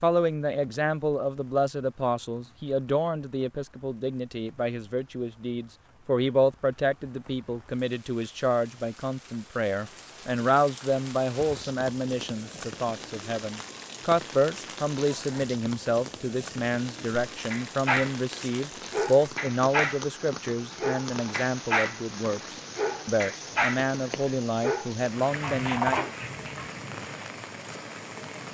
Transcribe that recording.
Following the example of the blessed apostles, he adorned the episcopal dignity by his virtuous deeds, for he both protected the people committed to his charge by constant prayer, and roused them by wholesome admonitions to thoughts of heaven. Cuthbert, humbly submitting himself to this man's direction, from him received both a knowledge of the Scriptures and an example of good works. Bert, a man of holy life, who had long been united